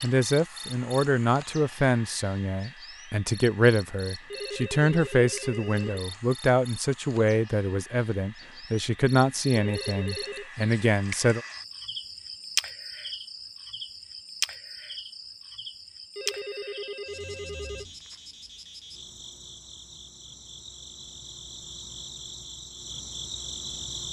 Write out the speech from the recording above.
And as if, in order not to offend Sonia and to get rid of her, she turned her face to the window, looked out in such a way that it was evident that she could not see anything, and again said,